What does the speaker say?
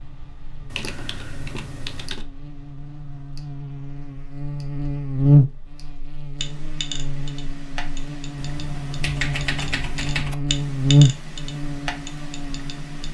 (no speech)